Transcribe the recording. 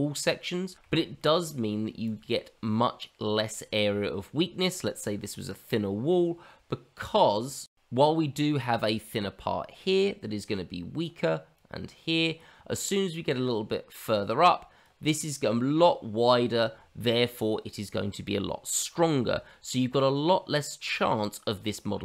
all sections, but it does mean that you get much less area of weakness. Let's say this was a thinner wall, because while we do have a thinner part here that is going to be weaker, and here, as soon as we get a little bit further up, this is a lot wider, therefore it is going to be a lot stronger. So you've got a lot less chance of this model